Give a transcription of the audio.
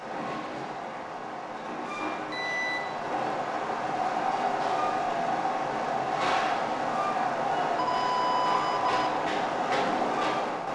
(no speech)